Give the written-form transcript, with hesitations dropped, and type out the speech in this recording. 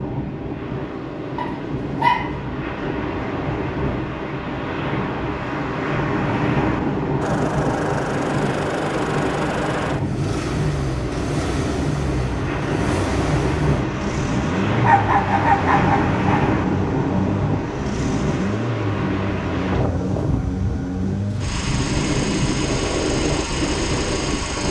(no speech)